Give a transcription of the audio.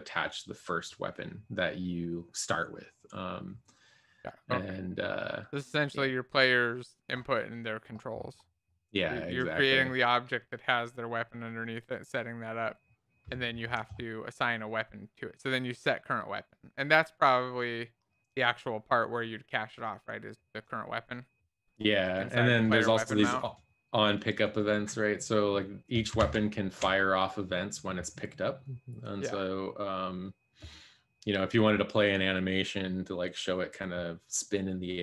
attach the first weapon that you start with. And this is essentially your player's input in their controls. Yeah, you're creating the object that has their weapon underneath it, setting that up, and then you have to assign a weapon to it. So then you set current weapon, and that's probably the actual part where you'd cache it off, right? Is the current weapon. Yeah, and then there's also these on pickup events, right? So like each weapon can fire off events when it's picked up, and so you know, if you wanted to play an animation to like show it kind of spin in the